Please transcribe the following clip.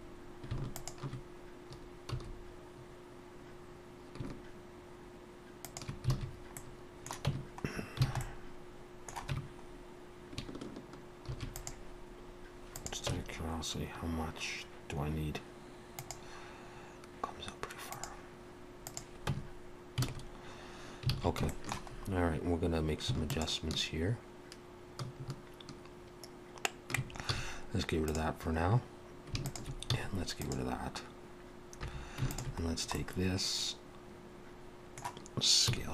Just out of curiosity, how much do I need? Comes out pretty far. Okay. Alright, we're gonna make some adjustments here. Let's get rid of that for now. And let's get rid of that. And let's take this, scale